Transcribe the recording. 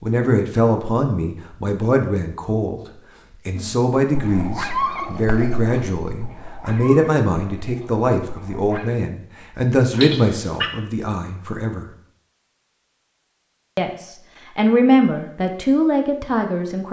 Whenever it fell upon me, my blood ran cold, and so by degrees, very gradually, I made up my mind to take the life of the old man, and thus rid myself of the eye forever. Yes, and remember that two-legged tigers and